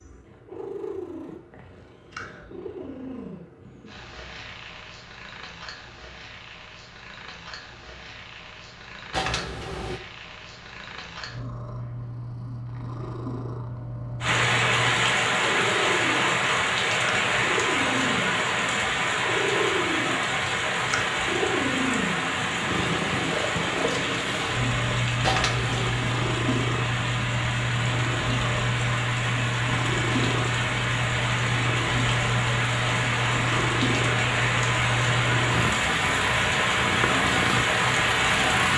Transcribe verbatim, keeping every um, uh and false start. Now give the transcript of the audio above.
(no speech)